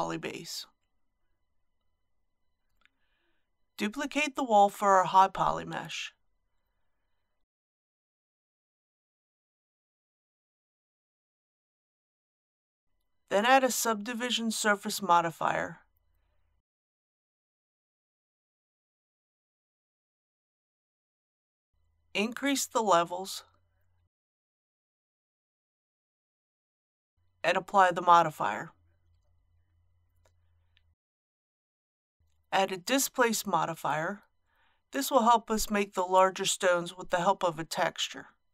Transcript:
poly base. Duplicate the wall for our high poly mesh. Then add a subdivision surface modifier. Increase the levels and apply the modifier. Add a displace modifier. This will help us make the larger stones with the help of a texture.